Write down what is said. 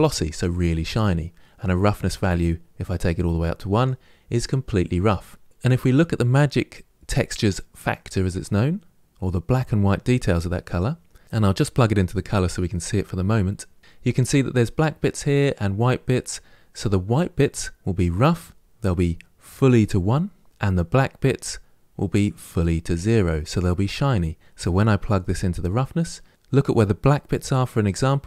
glossy, so really shiny, and a roughness value, if I take it all the way up to 1, is completely rough. And if we look at the magic textures factor as it's known, or the black and white details of that colour, and I'll just plug it into the colour so we can see it for the moment, you can see that there's black bits here and white bits, so the white bits will be rough, they'll be fully to 1, and the black bits will be fully to 0, so they'll be shiny. So when I plug this into the roughness, look at where the black bits are for an example.